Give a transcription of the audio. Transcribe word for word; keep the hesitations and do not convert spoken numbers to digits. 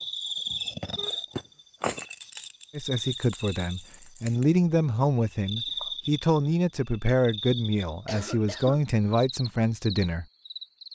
as he could for them, and leading them home with him, he told Nina to prepare a good meal, as he was going to invite some friends to dinner.